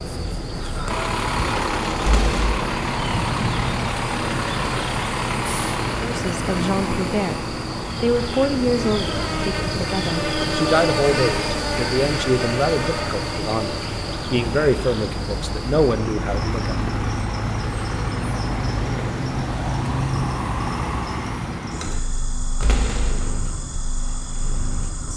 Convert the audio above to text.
Horses of Jean Prouvaire. They were 40 years old together. She died of old age. At the end, she had been rather difficult to get on with, being very firmly convinced that no one knew how to look at her.